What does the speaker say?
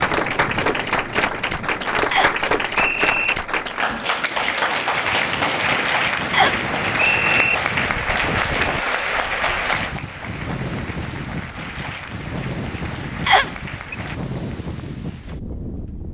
(no speech)